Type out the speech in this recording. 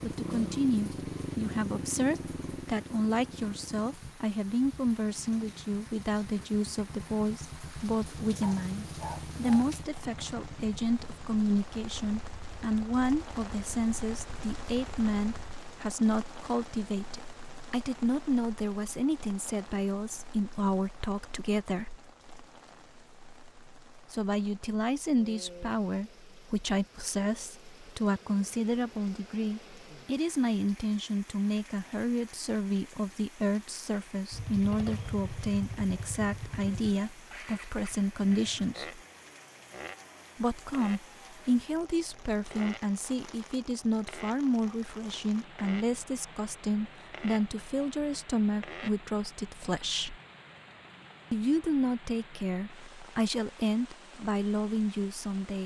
But to continue, you have observed that unlike yourself, I have been conversing with you without the use of the voice, but with the mind, the most effectual agent of communication, and one of the senses the ape man has not cultivated. I did not know there was anything said by us in our talk together. So by utilizing this power, which I possess to a considerable degree, it is my intention to make a hurried survey of the Earth's surface in order to obtain an exact idea of present conditions. But come, inhale this perfume and see if it is not far more refreshing and less disgusting than to fill your stomach with roasted flesh. If you do not take care, I shall end by loving you someday.